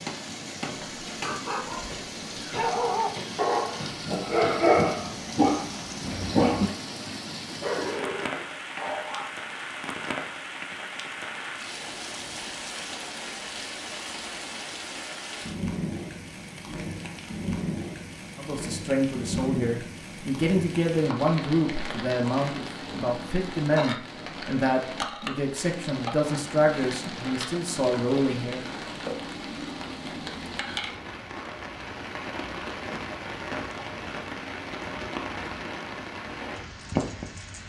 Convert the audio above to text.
To the soldier, and getting together in one group with the amount of about 50 men, and that, with the exception of a dozen stragglers, we still saw rolling here.